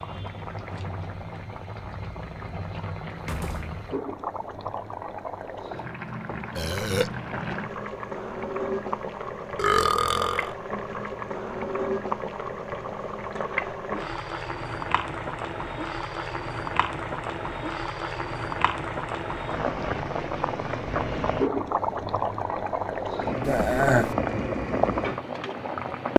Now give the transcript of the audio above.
(no speech)